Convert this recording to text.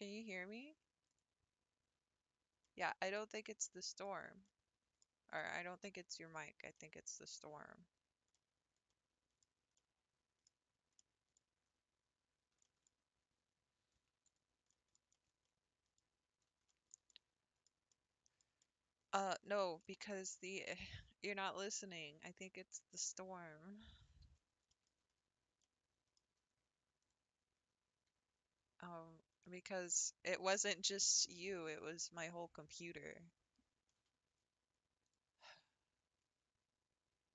Can you hear me? Yeah, I don't think it's the storm. Or I don't think it's your mic. I think it's the storm. No, because you're not listening. I think it's the storm. Because it wasn't just you, it was my whole computer.